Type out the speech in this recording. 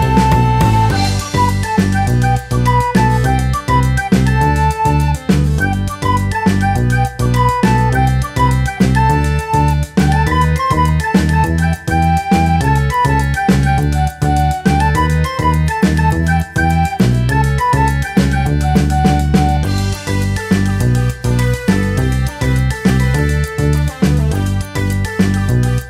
(no speech)